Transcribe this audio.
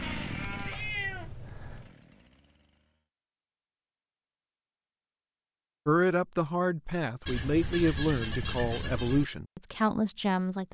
Spur it up the hard path we lately have learned to call evolution. It's countless gems like